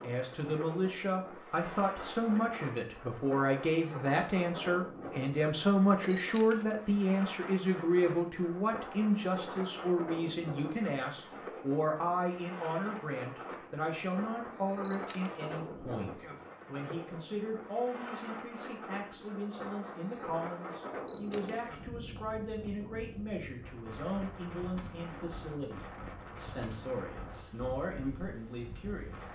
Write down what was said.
As to the militia, I thought so much of it before I gave that answer, and am so much assured that the answer is agreeable to what injustice or reason you can ask, or I in honor grant, that I shall not alter it in any point. When he considered all these increasing acts of insolence in the commons, he was apt to ascribe them in a great measure to his own indolence and facility. Censorious, nor impertinently curious.